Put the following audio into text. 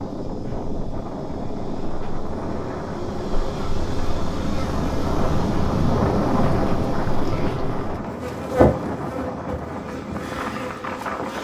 (no speech)